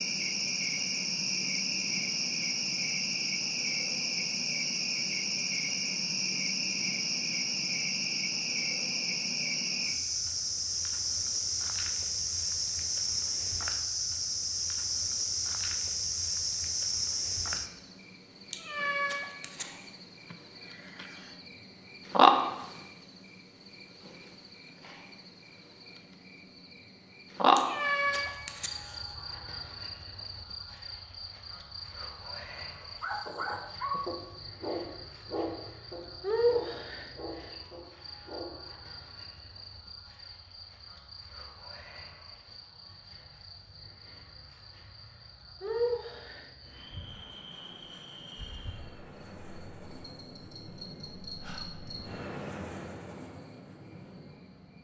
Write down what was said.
(no speech)